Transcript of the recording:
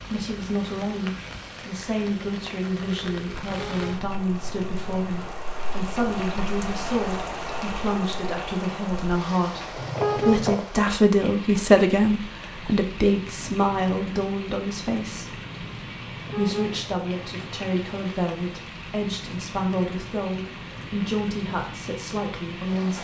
But it was not alone. The same glittering vision of purple and diamonds stood before him, and suddenly he drew his sword and plunged it after the hilt in her heart. "Let it daffodil," he said again, and a big smile dawned on his face. His rich doublet of cherry-coloured velvet, edged and spangled with gold, and jaunty hat set slightly on one